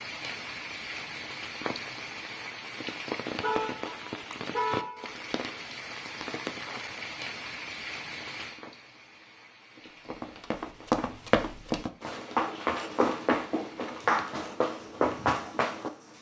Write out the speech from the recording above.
(no speech)